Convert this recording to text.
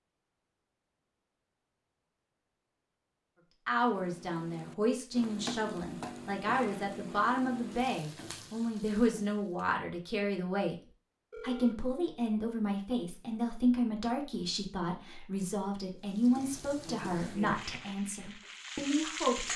Hours down there, hoisting and shoveling, like I was at the bottom of the bay, only there was no water to carry the weight. I can pull the end over my face and they'll think I'm a darky, she thought, resolved if anyone spoke to her not to answer. And we hoped